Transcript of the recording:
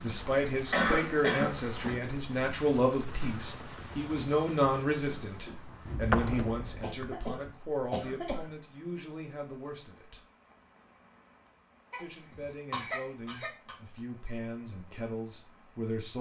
Despite his Quaker ancestry and his natural love of peace, he was no non-resistant, and when he once entered upon a quarrel, the opponent usually had the worst of it. Sufficient bedding and clothing, a few pans and kettles, were their sole